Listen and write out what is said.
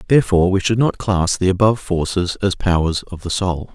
Therefore, we should not class the above forces as powers of the soul.